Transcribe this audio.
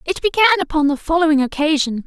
It began upon the following occasion.